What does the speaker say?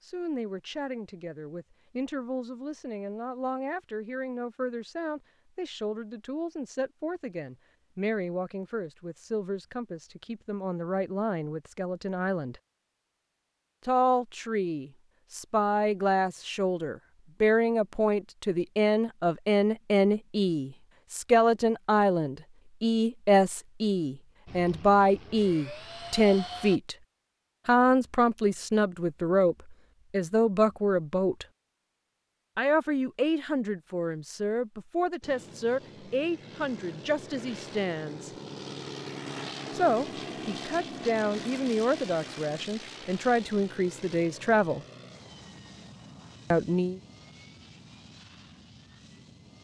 Soon they were chatting together, with intervals of listening, and not long after, hearing no further sound, they shouldered the tools and set forth again, Mary walking first with Silver's compass to keep them on the right line with Skeleton Island. Tall tree, spy-glass shoulder, bearing a point to the N of NNE, Skeleton Island, ESE, and by E, 10 feet. Hans promptly snubbed with the rope, as though Buck were a boat. I offer you 800 for him, sir. Before the test, sir. 800, just as he stands. So, he cut down even the Orthodox ration and tried to increase the day's travel.